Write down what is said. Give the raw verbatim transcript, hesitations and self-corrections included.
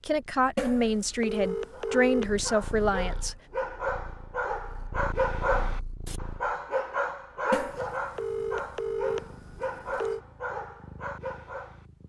Kennicott and Main Street had drained her self-reliance.